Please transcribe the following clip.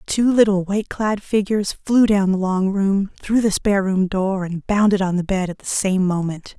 2 little white-clad figures flew down the long room, through the spare room door, and bounded on the bed at the same moment.